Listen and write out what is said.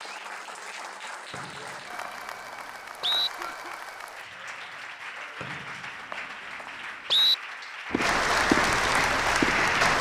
(no speech)